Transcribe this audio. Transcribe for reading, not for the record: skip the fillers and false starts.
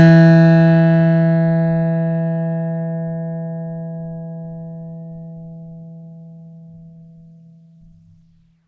(no speech)